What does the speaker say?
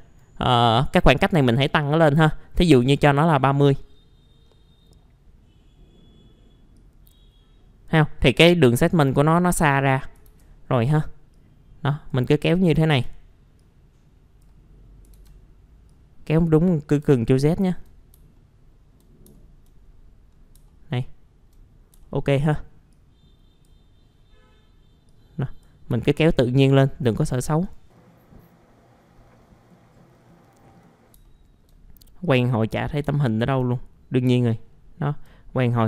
Cái khoảng cách này mình hãy tăng nó lên ha. Thí dụ như cho nó là 30. Thấy không? Thì cái đường segment của nó xa ra rồi ha. Đó, mình cứ kéo như thế này. Kéo đúng cứ Ctrl Z nhé. Này. Ok ha. Đó, mình cứ kéo tự nhiên lên, đừng có sợ xấu. Quay hồi chả thấy tấm hình ở đâu luôn. Đương nhiên rồi. Đó, quay hồi